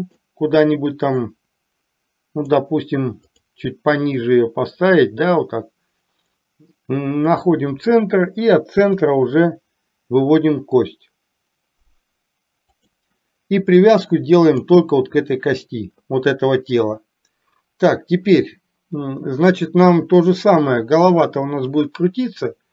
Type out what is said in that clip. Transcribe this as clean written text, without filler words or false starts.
куда-нибудь там, ну, допустим, чуть пониже ее поставить, да, вот так. Находим центр и от центра уже выводим кость. И привязку делаем только вот к этой кости, вот этого тела. Так, теперь, значит, нам то же самое, голова-то у нас будет крутиться.